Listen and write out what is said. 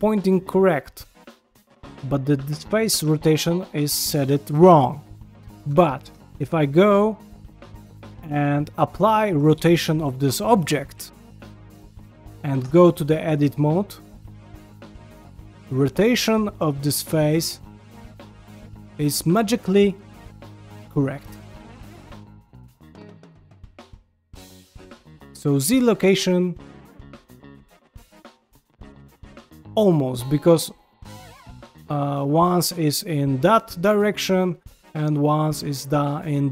pointing correct, but the space rotation is set wrong. But if I go and apply rotation of this object and go to the edit mode, rotation of this face is magically correct. So Z location almost, because once is in that direction and once is in